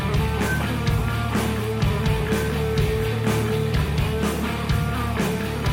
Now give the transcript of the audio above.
(no speech)